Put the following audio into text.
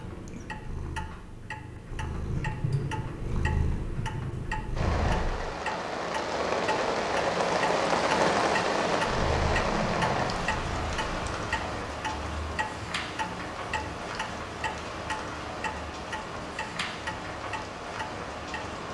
(no speech)